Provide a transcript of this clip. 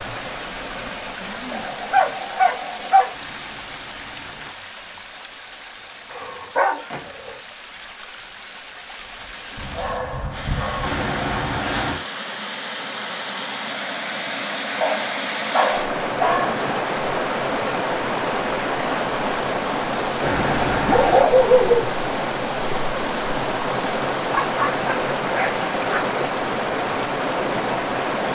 (no speech)